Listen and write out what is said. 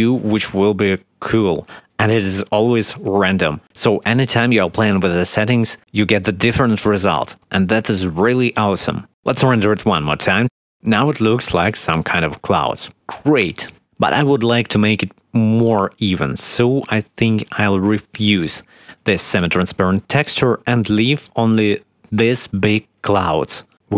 which will be cool. And it is always random. So anytime you are playing with the settings, you get the different result. And that is really awesome. Let's render it one more time. Now it looks like some kind of clouds. Great. But I would like to make it more even. So I think I'll refuse this semi-transparent texture and leave only these big clouds